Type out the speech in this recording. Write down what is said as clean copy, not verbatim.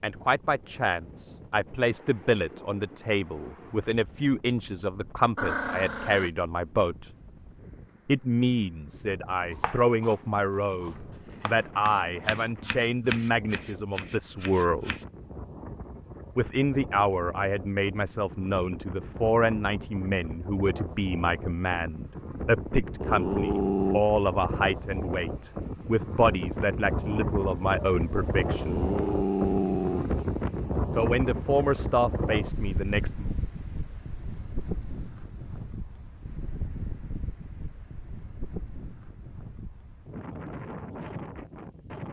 and quite by chance I placed a billet on the table within a few inches of the compass I had carried on my boat. "It means," said I, throwing off my robe, "that I have unchained the magnetism of this world." Within the hour I had made myself known to the 94 men who were to be my command, a picked company, all of a height and weight, with bodies that lacked little of my own perfection. So when the former staff faced me the next morning,